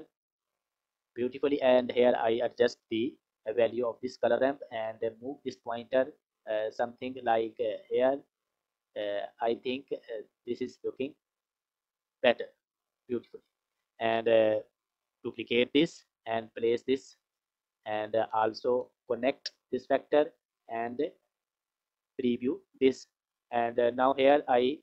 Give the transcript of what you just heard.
beautifully, and here I adjust the value of this color ramp and move this pointer something like here. I think this is looking better, beautiful, and duplicate this and place this, and also connect this vector and preview this. And now here I